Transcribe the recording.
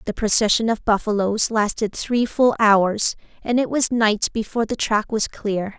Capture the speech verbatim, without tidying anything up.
The procession of buffaloes lasted three full hours, and it was night before the track was clear.